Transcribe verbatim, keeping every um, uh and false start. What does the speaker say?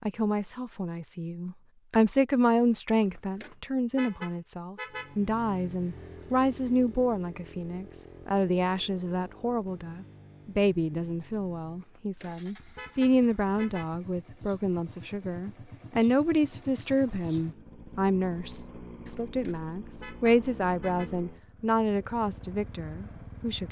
I kill myself when I see you. I'm sick of my own strength that turns in upon itself, and dies, and rises newborn like a phoenix, out of the ashes of that horrible death. Baby doesn't feel well, he said, feeding the brown dog with broken lumps of sugar. And nobody's to disturb him. I'm nurse. Max looked at Max, raised his eyebrows, and nodded across to Victor, who shook